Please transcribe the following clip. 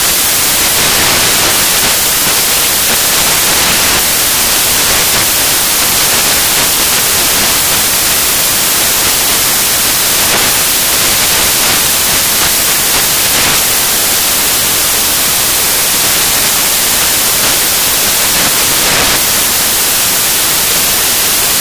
(no speech)